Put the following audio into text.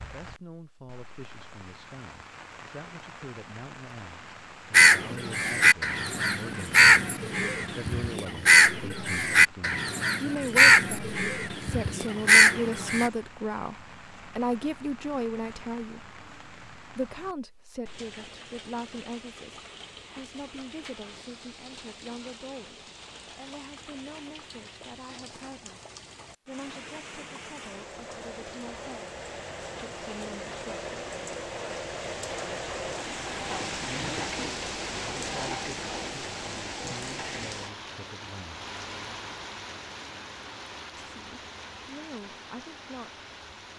Best known fall of fishes from the sky is that which occurred at Mountain Ave, February 11, 1859. You may wait, then, said Solomon with a smothered growl, and I give you joy when I tell you. The Count, said Gilbert with laughing emphasis, has not been visible since he entered yonder door, and there has been no message that I have heard of. Then I should just take the trouble of giving it to myself, took some moment shortly. No, I think not.